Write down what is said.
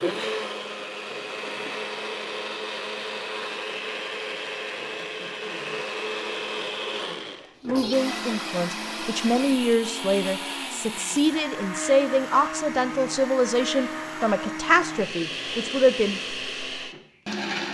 Moving influence, which many years later succeeded in saving Occidental civilization from a catastrophe which would have been